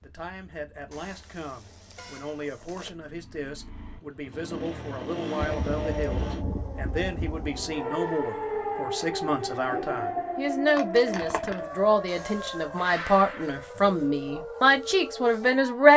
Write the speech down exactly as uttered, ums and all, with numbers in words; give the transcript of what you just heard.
The time had at last come when only a portion of his disk would be visible for a little while above the hills, and then he would be seen no more for six months of our time. He has no business to withdraw the attention of my partner from me. My cheeks would have been as red